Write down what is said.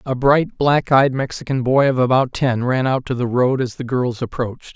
A bright, black-eyed Mexican boy of about 10 ran out to the road as the girls approached.